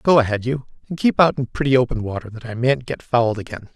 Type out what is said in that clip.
Go ahead, you, and keep out in pretty open water that I mayn't get fouled again.